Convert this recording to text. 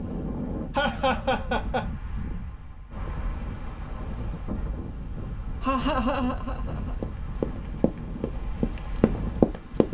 (no speech)